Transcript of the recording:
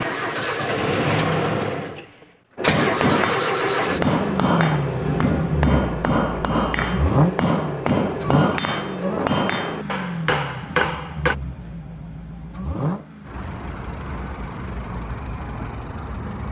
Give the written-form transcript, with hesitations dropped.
(no speech)